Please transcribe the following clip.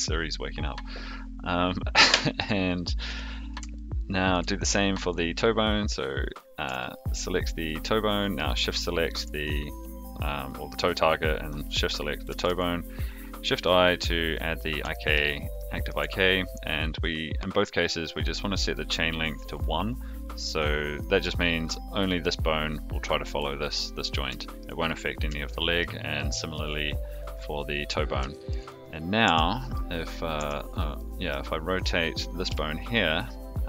Siri's waking up. And now do the same for the toe bone. So select the toe bone, now shift select the toe target and shift select the toe bone. Shift I to add the IK, active IK, and in both cases we just want to set the chain length to 1. So that just means only this bone will try to follow this joint. It won't affect any of the leg, and similarly for the toe bone. And now if I rotate this bone here,